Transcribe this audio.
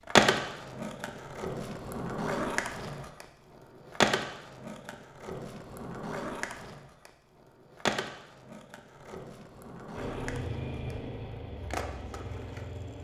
(no speech)